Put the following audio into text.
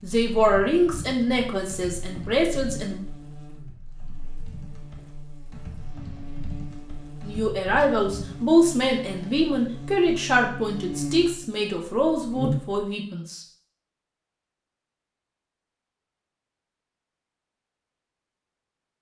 They wore rings and necklaces and bracelets and new arrivals, both men and women, carried sharp-pointed sticks made of rosewood for weapons.